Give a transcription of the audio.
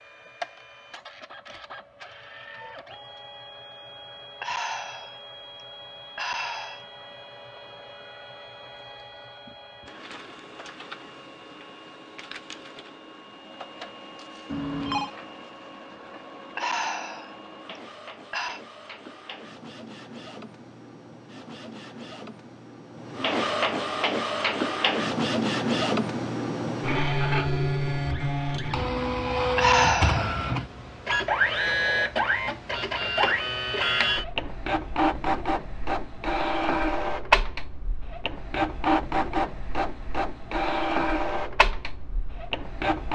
(no speech)